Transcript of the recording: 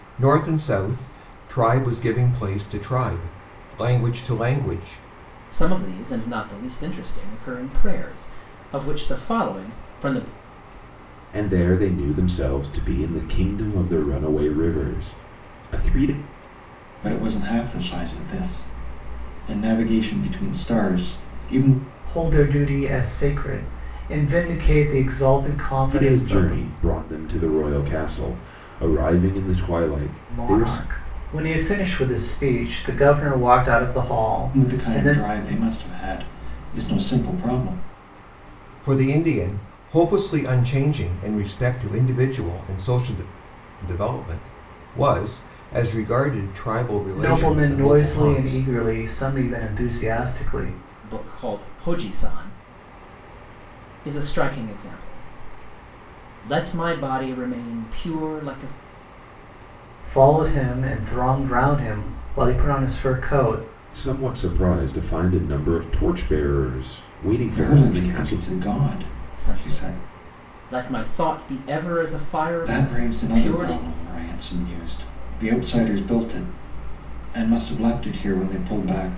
North and south, tribe was giving place to tribe, language to language. Some of these, and not the least interesting, occur in prayers, of which the following from the... And there they knew themselves to be in the kingdom of the runaway rivers. But it wasn't half the size of this. And navigation between stars, even... hold their duty as sacred, and vindicate the exalted confidence. 3 days' journey brought them to the royal castle. Arriving in the twilight, monarch. When he had finished with his speech, the governor walked out of the hall. With the kind of drive they must have had, is no simple problem. For the Indian, hopelessly unchanging in respect to individual and social development, was, as regarded tribal relations, noblemen noisily and eagerly, some even enthusiastically. A book called Hoji-san is a striking example. Let my body remain pure like a... Followed him and thronged round him while he put on his fur coat. Somewhat surprised to find a number of torchbearers waiting for him in the castle. To God, she said. Let my thought be ever as a fire. That raised another problem, Ransom mused. The outsiders built it, and must have left it here when they pulled back